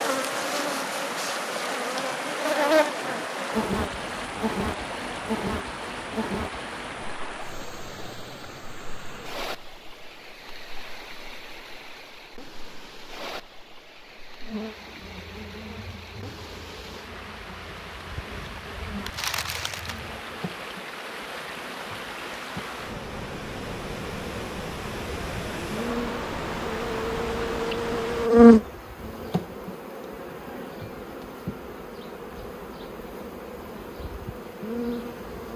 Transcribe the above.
(no speech)